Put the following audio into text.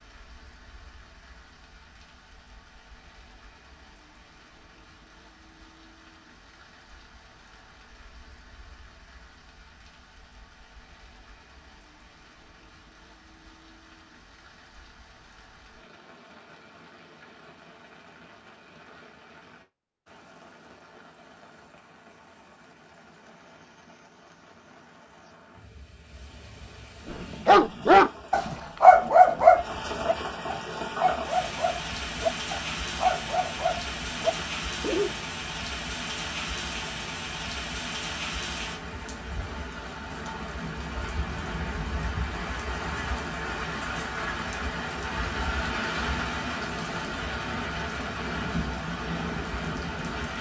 (no speech)